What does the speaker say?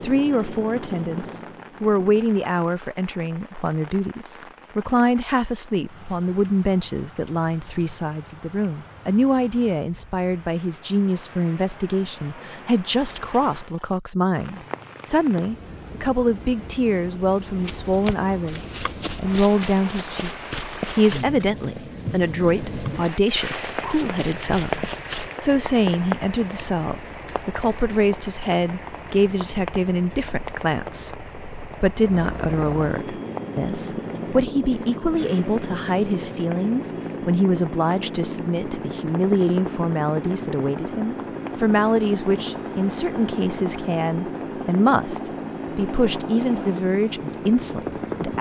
3 or 4 attendants, who were awaiting the hour for entering upon their duties, reclined half asleep upon the wooden benches that lined 3 sides of the room. A new idea, inspired by his genius for investigation, had just crossed Lecoq's mind. Suddenly, a couple of big tears welled from his swollen eyelids and rolled down his cheeks. He is evidently an adroit, audacious, cool-headed fellow. So saying, he entered the cell. The culprit raised his head, gave the detective an indifferent glance, but did not utter a word. Yes. Would he be equally able to hide his feelings when he was obliged to submit to the humiliating formalities that awaited him? Formalities which, in certain cases, can, and must, be pushed even to the verge of insult